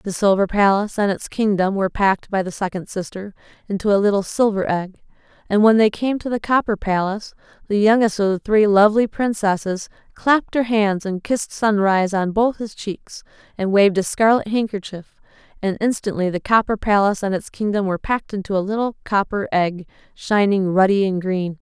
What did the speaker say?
The silver palace and its kingdom were packed by the second sister into a little silver egg, and when they came to the copper palace, the youngest of the 3 lovely princesses clapped her hands and kissed Sunrise on both his cheeks, and waved a scarlet handkerchief, and instantly the copper palace and its kingdom were packed into a little copper egg, shining ruddy and green.